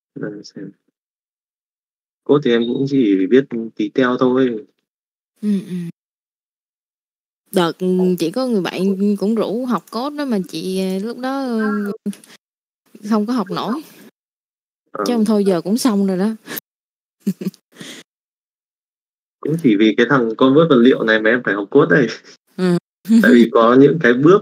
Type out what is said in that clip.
Xem. Code thì em cũng chỉ biết tí teo thôi. Đợt chị có người bạn cũng rủ học code đó mà chị lúc đó không có học nổi. Chứ không thôi giờ cũng xong rồi đó. Cũng chỉ vì cái thằng convert vật liệu này mà em phải học code đây. Tại vì có những cái bước